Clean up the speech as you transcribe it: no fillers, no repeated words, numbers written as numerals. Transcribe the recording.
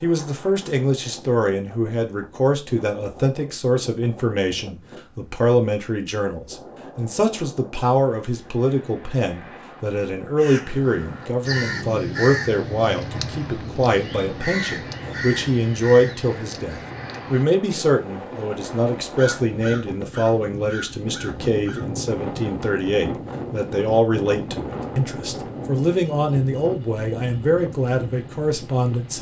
He was the first English historian who had recourse to that authentic source of information, the parliamentary journals, and such was the power of his political pen that at an early period government thought it worth their while to keep it quiet by a pension, which he enjoyed till his death. We may be certain, though it is not expressly named in the following letters to Mr. Cave in 1738, that they all relate to it. Interest. For living on in the old way, I am very glad of a correspondence